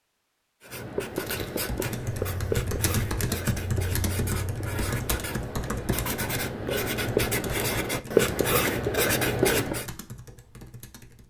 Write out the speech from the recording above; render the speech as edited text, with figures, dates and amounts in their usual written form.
(no speech)